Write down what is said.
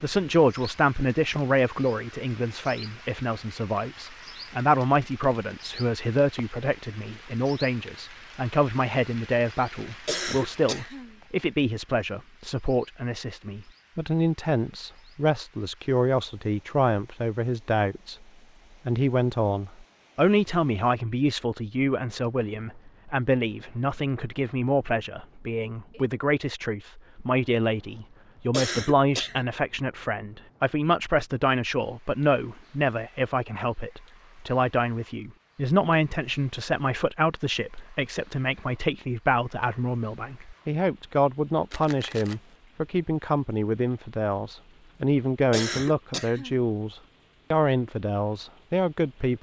The St George will stamp an additional ray of glory to England's fame if Nelson survives, and that almighty Providence, who has hitherto protected me in all dangers and covered my head in the day of battle, will still, if it be his pleasure, support and assist me. But an intense, restless curiosity triumphed over his doubts, and he went on. Only tell me how I can be useful to you and Sir William, and believe nothing could give me more pleasure, being, with the greatest truth, my dear lady, your most obliged and affectionate friend. I've been much pressed to dine ashore, but no, never, if I can help it, till I dine with you. It is not my intention to set my foot out of the ship, except to make my take-leave bow to Admiral Milbank. He hoped God would not punish him for keeping company with infidels, and even going to look at their jewels. They are infidels. They are good people.